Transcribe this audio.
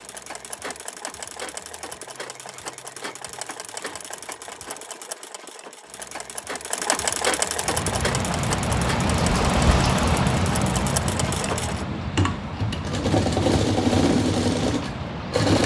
(no speech)